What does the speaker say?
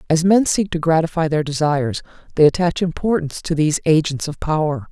As men seek to gratify their desires, they attach importance to these agents of power.